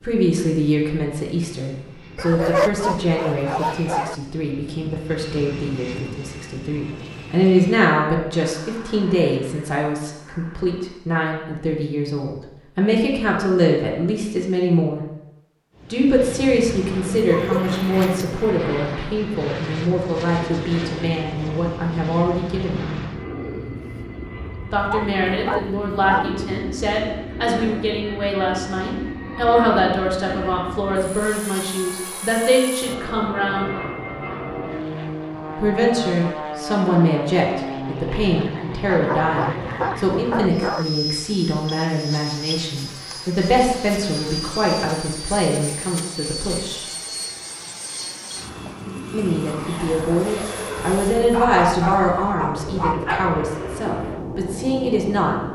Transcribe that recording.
Previously, the year commenced at Easter, so that the 1st of January 1563 became the first day of the year 1563. And it is now but just 15 days since I was complete 39 years old. I make account to live at least as many more. Do but seriously consider how much more insupportable and painful an immortal life would be to man than what I have already given him. Dr. Meredith and Lord Lackington said, as we were getting away last night, oh, how that doorstep of Aunt Flora's burned my shoes, that they should come round. Peradventure, someone may object, that the pain and terror of dying so infinitely exceed all manner of imagination, that the best fencer will be quite out of his play when it comes to the push. Any that could be avoided, I was then advised to borrow arms even of cowardice itself, but seeing it is not,